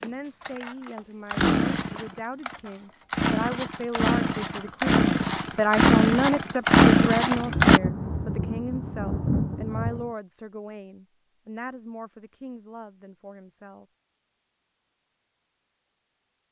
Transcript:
And then say ye unto my lord, the doubted king, that I will say largely for the queen, that I saw none except for dread nor fear, but the king himself, and my lord Sir Gawain, and that is more for the king's love than for himself.